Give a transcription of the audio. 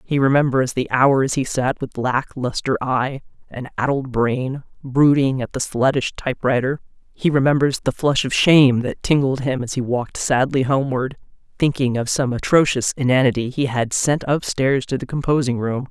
He remembers the hours he sat with lackluster eye and addled brain, brooding at the sluttish typewriter. He remembers the flush of shame that tingled him as he walked sadly homeward, thinking of some atrocious inanity he had sent upstairs to the composing room.